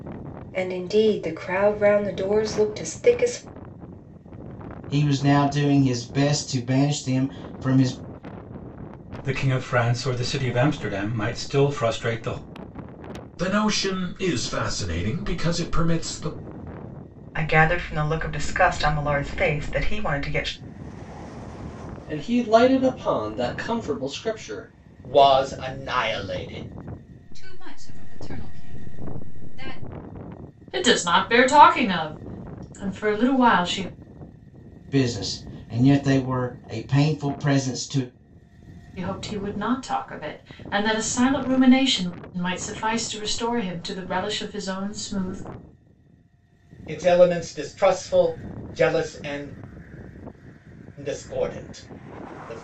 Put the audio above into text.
And indeed the crowd round the doors looked as thick as... He was now doing his best to banish them from his... The King of France or the city of Amsterdam might still frustrate the... The notion is fascinating because it permits the... I gathered from the look of disgust on my lord's face that he wanted to get... And he lighted upon that comfortable scripture. Was annihilated. Too much of a paternal king. That... It does not bear talking of. And for a little while she... Business, and yet they were a painful presence to... He hoped he would not talk of it, and that a silent rumination might suffice to restore him to the relish of his own smooth... Its elements distrustful, jealous, and discordant.